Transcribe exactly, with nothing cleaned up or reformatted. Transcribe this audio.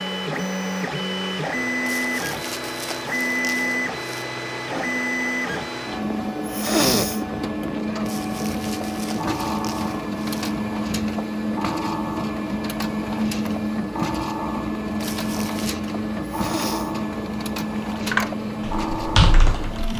(no speech)